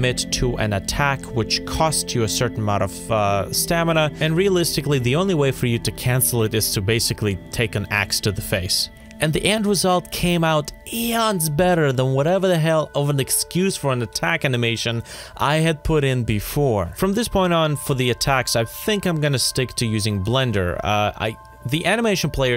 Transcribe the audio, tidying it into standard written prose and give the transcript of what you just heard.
to an attack which costs you a certain amount of stamina, and realistically the only way for you to cancel it is to basically take an axe to the face. And the end result came out eons better than whatever the hell of an excuse for an attack animation I had put in before. From this point on, for the attacks, I think I'm gonna stick to using Blender. The animation player